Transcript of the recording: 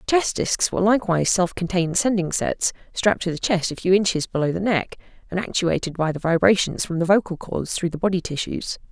Chest discs were likewise self-contained sending sets, strapped to the chest a few inches below the neck, and actuated by the vibrations from the vocal cords through the body tissues.